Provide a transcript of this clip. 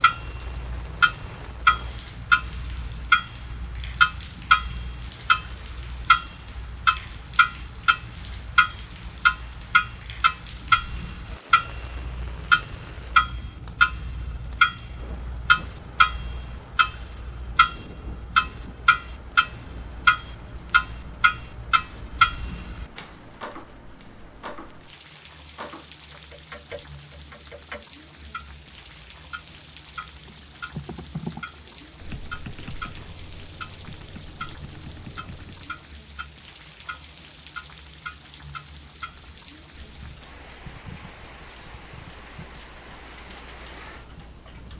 (no speech)